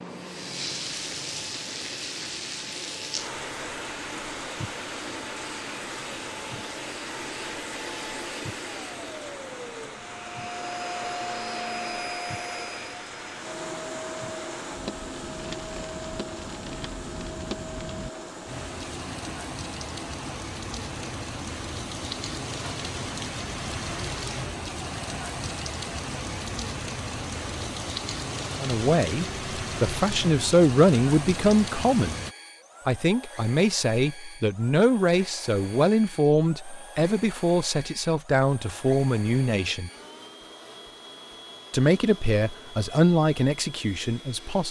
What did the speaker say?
In a way, the fashion of so running would become common. I think I may say that no race so well informed ever before set itself down to form a new nation, to make it appear as unlike an execution as possible.